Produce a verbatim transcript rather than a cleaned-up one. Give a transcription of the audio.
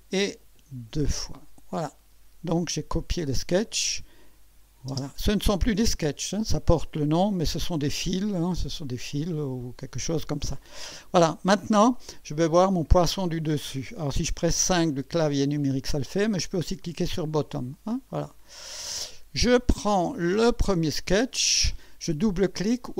et deux fois. Voilà. Donc j'ai copié le sketch. Voilà. Ce ne sont plus des sketchs, hein, ça porte le nom, mais ce sont des fils, hein, ce sont des fils ou quelque chose comme ça. Voilà, maintenant, je vais voir mon poisson du dessus. Alors si je presse cinq du clavier numérique, ça le fait, mais je peux aussi cliquer sur Bottom. Hein, voilà. Je prends le premier sketch, je double-clique